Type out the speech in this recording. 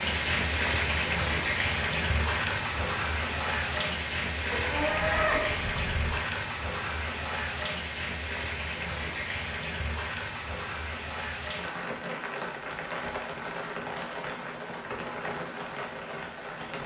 (no speech)